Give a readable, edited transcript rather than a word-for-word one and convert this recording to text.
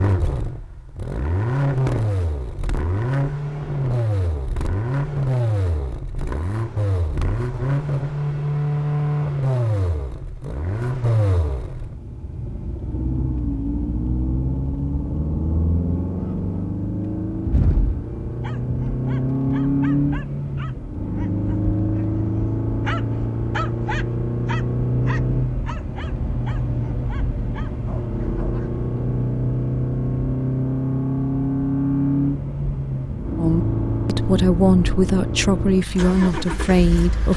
What I want without trouble if you are not afraid of